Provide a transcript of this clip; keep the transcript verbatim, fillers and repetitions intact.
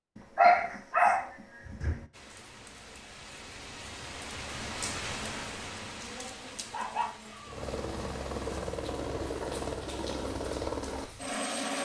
(no speech)